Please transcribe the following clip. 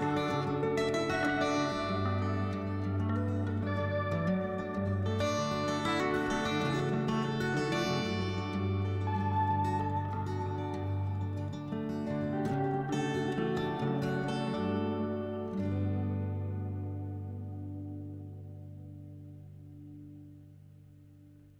(no speech)